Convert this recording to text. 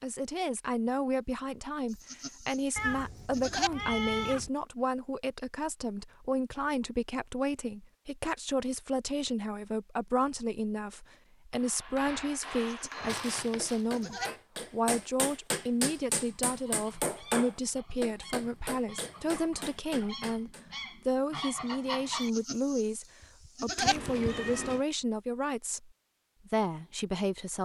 as it is. I know we're behind time, and the Count, is not one who is accustomed or inclined to be kept waiting. He cut short his flirtation, however, abruptly enough, and sprang to his feet as he saw Sir Norman, while George immediately darted off and disappeared from the palace, told them to the king, and, though his mediation with Louise, obtained for you the restoration of your rights. There she behaved herself